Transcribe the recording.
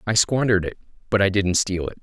I squandered it, but I didn't steal it.